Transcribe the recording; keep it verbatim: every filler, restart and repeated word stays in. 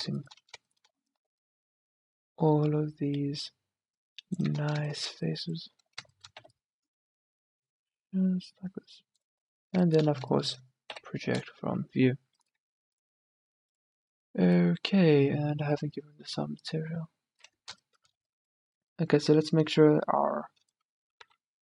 all of these nice faces, just like this, and then of course project from view. Okay, and I haven't given this some material. Okay, so let's make sure our